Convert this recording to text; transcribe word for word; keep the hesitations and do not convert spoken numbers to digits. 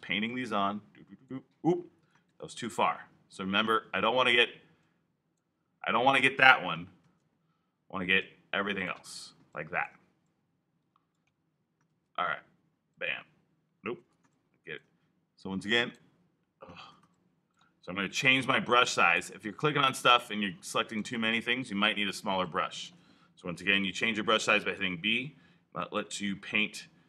painting these on. Oop, that was too far. So remember, I don't want to get, I don't want to get that one. I want to get everything else like that. All right, bam. Nope, get it. So once again, ugh. So I'm going to change my brush size. If you're clicking on stuff and you're selecting too many things, you might need a smaller brush. So once again, you change your brush size by hitting B. That lets you paint